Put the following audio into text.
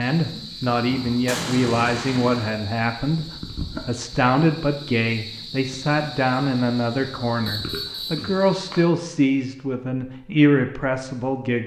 and, not even yet realizing what had happened, astounded but gay, they sat down in another corner, the girl still seized with an irrepressible giggle.